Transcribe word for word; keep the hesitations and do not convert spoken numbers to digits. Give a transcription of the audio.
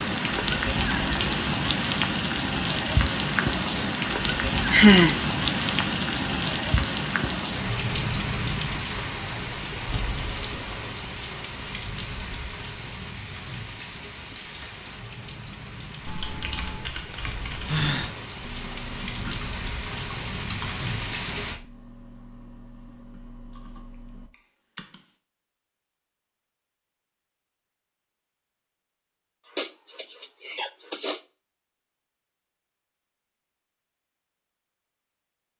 (no speech)